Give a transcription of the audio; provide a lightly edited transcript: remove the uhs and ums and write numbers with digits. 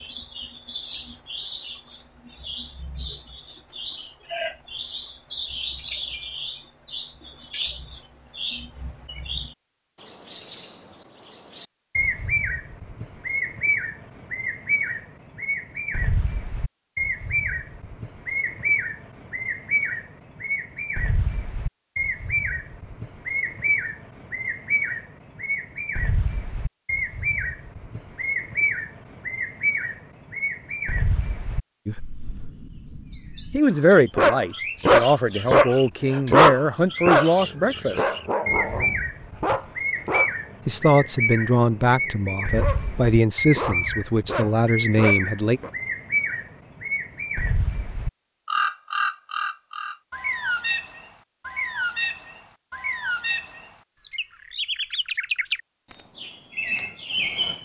He was very polite and offered to help Old King Bear hunt for his lost breakfast. His thoughts had been drawn back to Moffat by the insistence with which the latter's name had lately...